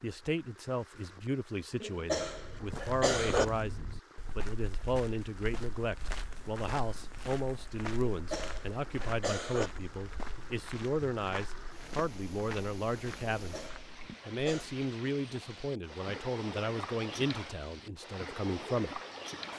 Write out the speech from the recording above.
The estate itself is beautifully situated, with faraway horizons, but it has fallen into great neglect, while the house, almost in ruins and occupied by colored people, is to northern eyes hardly more than a larger cabin. The man seemed really disappointed when I told him that I was going into town instead of coming from it.